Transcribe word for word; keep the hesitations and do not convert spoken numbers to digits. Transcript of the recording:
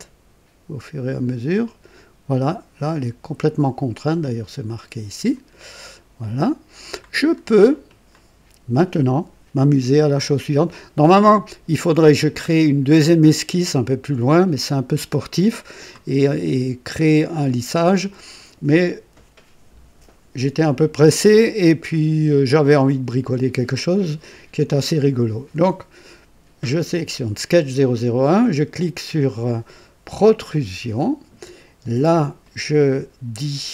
au fur et à mesure. Voilà, là elle est complètement contrainte, d'ailleurs c'est marqué ici. Voilà, je peux maintenant m'amuser à la chose suivante. Normalement, il faudrait que je crée une deuxième esquisse un peu plus loin, mais c'est un peu sportif, et, et créer un lissage. Mais j'étais un peu pressé, et puis euh, j'avais envie de bricoler quelque chose qui est assez rigolo. Donc, je sélectionne Sketch zéro zéro un, je clique sur euh, Protrusion. Là, je dis